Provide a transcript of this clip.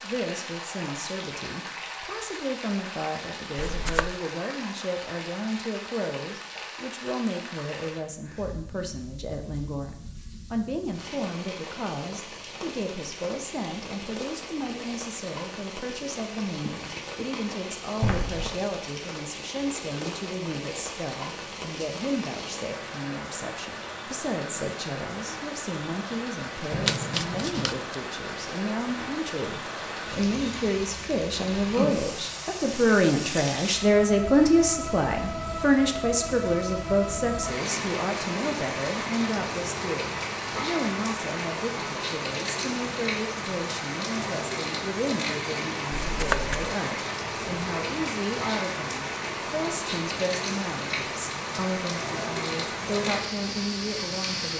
This with some acerbity, possibly from the thought that the days of her legal guardianship are drawing to a close, which will make her a less important personage at Llangorren. On being informed of the cause, he gave his full assent, and produced the money necessary for the purchase of the maid. It even takes all her partiality for Mr. Shenstone to remove its spell, and get him vouchsafed an interception. "Besides," said Charles, "you have seen monkeys and parrots, and many native creatures, in your own country, and many curious fish on your voyage. Of the prurient trash there is a plenteous supply, furnished by scribblers of both sexes, who ought to know better, and doubtless do. Will and Malta have difficulty ways to make their lucubrations interesting within the given time where they are, and how easy out of them. Thus transgress the Nile case." "All of them 2 hours. Those hot pants immediate belong to the